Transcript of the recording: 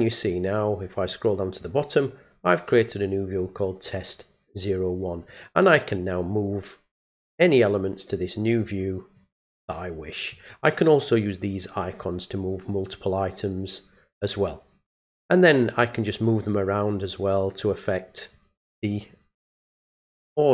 You see now, if I scroll down to the bottom, I've created a new view called test 01, and I can now move any elements to this new view that I wish. I can also use these icons to move multiple items as well. And then I can just move them around as well to affect the